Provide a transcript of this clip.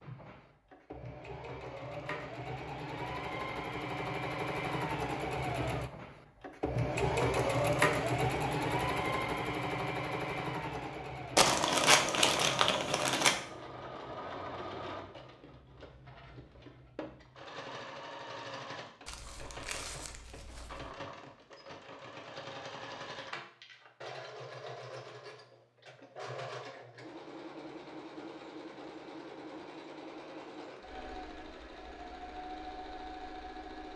(no speech)